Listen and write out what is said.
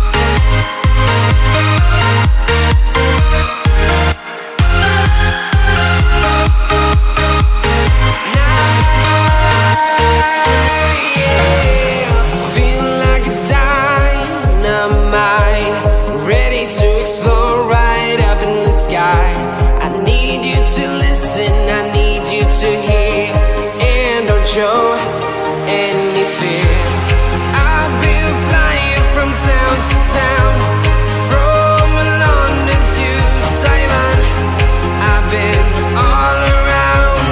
Show any fear. I've been flying from town to town, from London to Taiwan. I've been all around